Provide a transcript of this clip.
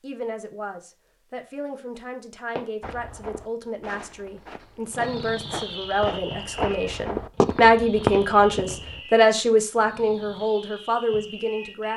Even as it was, that feeling from time to time gave threats of its ultimate mastery, in sudden bursts of irrelevant exclamation. Maggie became conscious that as she was slackening her hold, her father was beginning to grasp